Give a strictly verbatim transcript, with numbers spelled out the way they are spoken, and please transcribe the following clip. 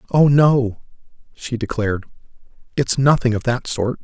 "Oh no," she declared. "It's nothing of that sort."